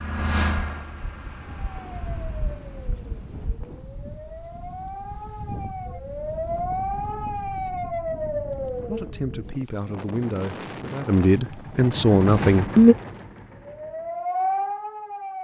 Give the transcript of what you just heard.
Trot attempted to peep out of the window, but Adam did, and saw nothing.